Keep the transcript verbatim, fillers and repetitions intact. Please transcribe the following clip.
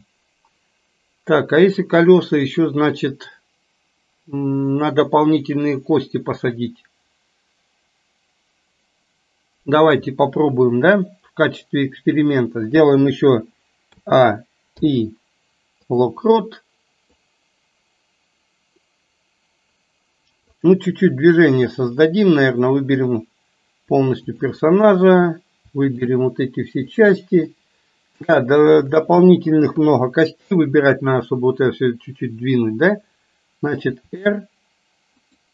Так, а если колеса еще, значит, на дополнительные кости посадить? Давайте попробуем, да, в качестве эксперимента. Сделаем еще А и локрот. Ну, чуть-чуть движение создадим, наверное, выберем полностью персонажа, выберем вот эти все части. Да, до, дополнительных много костей выбирать надо, чтобы вот это все чуть-чуть двинуть, да. Значит, R,